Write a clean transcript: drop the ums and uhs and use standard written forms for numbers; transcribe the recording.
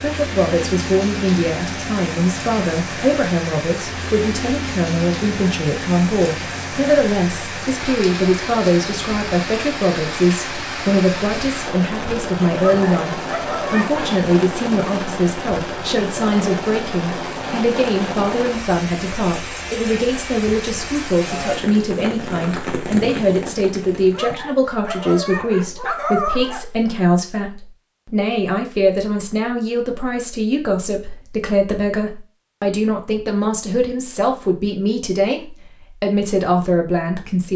Frederick Roberts was born in India at a time when his father, Abraham Roberts, was Lieutenant Colonel of Infantry at Kanpur. Nevertheless, this period with its father is described by Frederick Roberts as one of the brightest and happiest of my early life. Unfortunately, the senior officer's health showed signs of breaking, and again father and son had to part. It was against their religious scruples to touch meat of any kind, and they heard it stated that the objectionable cartridges were greased with pigs' and cows' fat. "Nay, I fear that I must now yield the prize to you, gossip," declared the beggar. "I do not think that Master Hood himself would beat me today," admitted Arthur à Bland, concealing